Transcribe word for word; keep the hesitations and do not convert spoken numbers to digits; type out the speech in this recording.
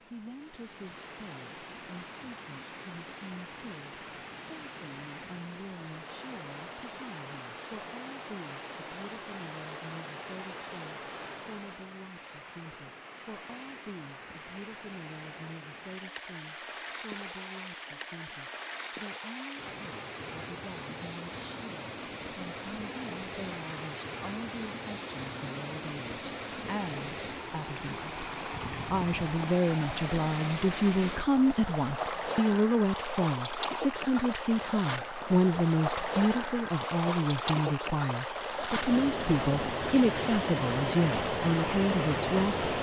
He then took his spade and hastened to his own field, forcing the unwilling Sheila to follow him. For all these the beautiful meadows near the Soda Springs form a delightful center. For all these the beautiful meadows near the Soda Springs form a delightful center. They only care for the dog named Sheila, and from him they lavished all the affection of their old age. And, added Mark, I shall be very much obliged if you will come at once. The Illilouette Fall, six hundred feet high, one of the most beautiful of all the Yosemite choir, but to most people inaccessible as yet on account of its rough,